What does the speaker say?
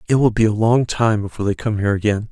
It will be a long time before they come here again.